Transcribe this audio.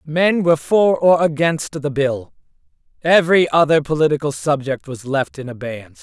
Men were for or against the bill. Every other political subject was left in abeyance.